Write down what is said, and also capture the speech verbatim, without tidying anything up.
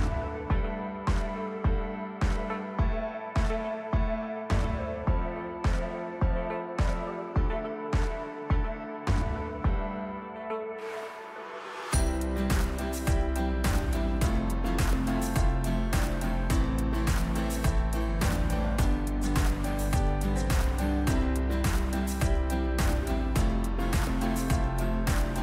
(no speech)